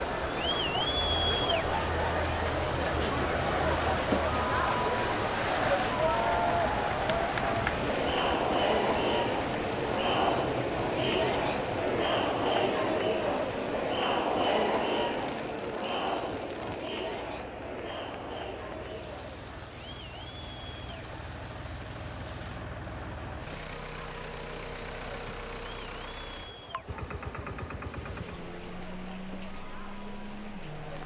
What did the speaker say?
(no speech)